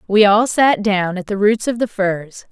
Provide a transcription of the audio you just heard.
We all sat down at the roots of the firs.